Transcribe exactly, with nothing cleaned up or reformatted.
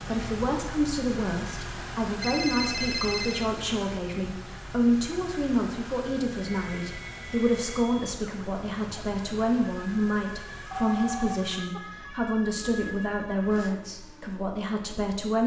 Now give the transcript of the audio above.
But if the worst comes to the worst, I've a very nice pink gold which Aunt Shaw gave me, only two or three months before Edith was married. He would have scorned to speak of what they had to bear to anyone who might, from his position, have understood it without their words, of what they had to bear to anyone.